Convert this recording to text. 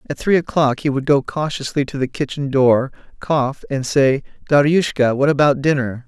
At 3 o'clock, he would go cautiously to the kitchen door, cough, and say, "Daryushka, what about dinner?"